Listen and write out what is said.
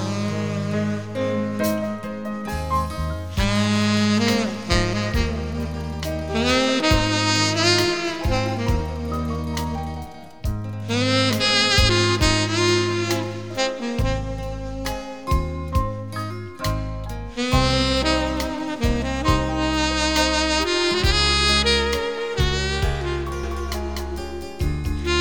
(no speech)